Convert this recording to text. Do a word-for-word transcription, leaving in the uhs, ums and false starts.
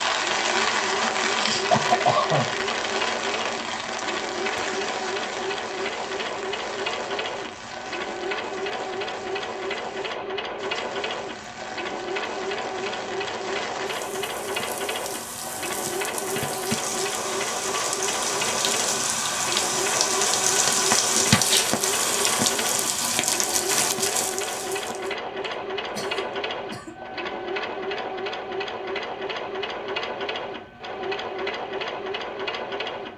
(no speech)